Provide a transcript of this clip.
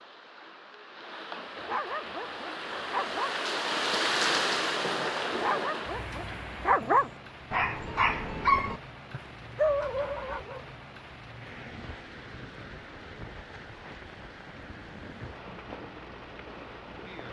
(no speech)